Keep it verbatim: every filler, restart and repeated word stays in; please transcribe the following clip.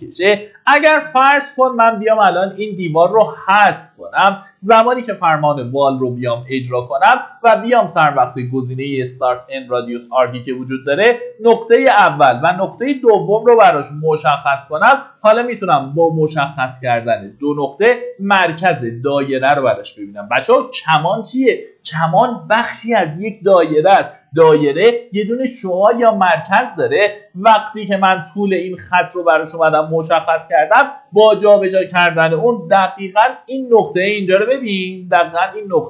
میکشه. اگر فرض کن من بیام الان این دیوار رو حذف کنم، زمانی که فرمان وال رو بیام اجرا کنم و بیام سر وقت گزینه استارت ان رادیوس آرکی که وجود داره، نقطه اول و نقطه دوم رو براش مشخص کنم، حالا میتونم با مشخص کردن دو نقطه مرکز دایره رو براش ببینم. بچه‌ها کمان چیه؟ کمان بخشی از یک دایره است. دایره یه دونه شعاع یا مرکز داره. وقتی که من طول این خط رو براش اومدم مشخص کردم، با جابجا کردن اون دقیقاً این نقطه اینجا رو ببین، دقیقاً این نقطه